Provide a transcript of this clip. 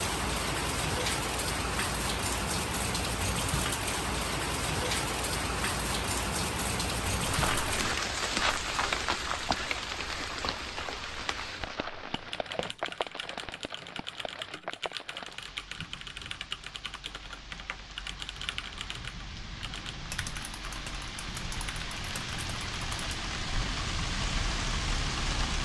(no speech)